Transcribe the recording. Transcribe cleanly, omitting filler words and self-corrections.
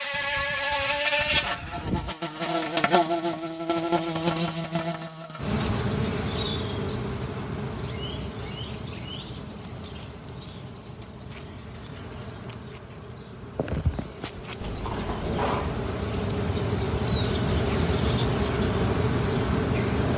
(no speech)